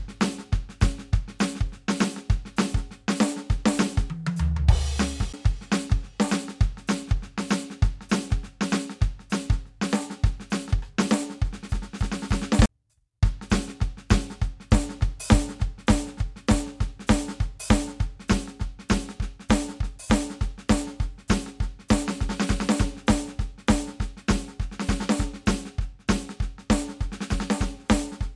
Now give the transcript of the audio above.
(no speech)